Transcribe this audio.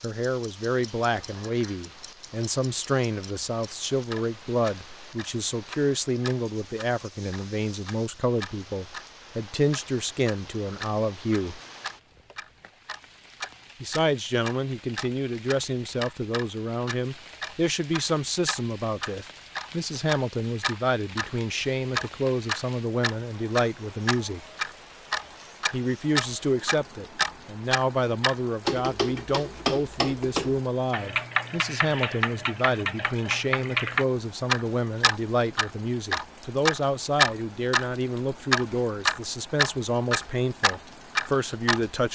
Her hair was very black and wavy, and some strain of the South's chivalric blood, which is so curiously mingled with the African in the veins of most colored people, had tinged her skin to an olive hue. Besides, gentlemen, he continued, addressing himself to those around him, there should be some system about this. Mrs. Hamilton was divided between shame at the clothes of some of the women and delight with the music. He refuses to accept it, and now, by the Mother of God, we don't both leave this room alive. Mrs. Hamilton was divided between shame at the clothes of some of the women and delight with the music. To those outside who dared not even look through the doors, the suspense was almost painful. First of you that touch